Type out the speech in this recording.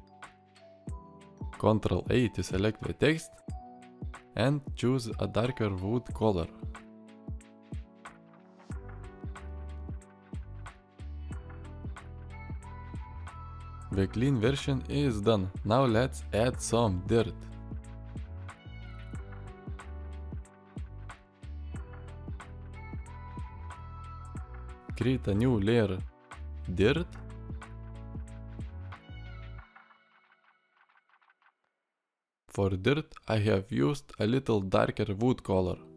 Ctrl-A to select the text and choose a darker wood color. The clean version is done. Now let's add some dirt. Create a new layer, dirt. For dirt, I have used a little darker wood color.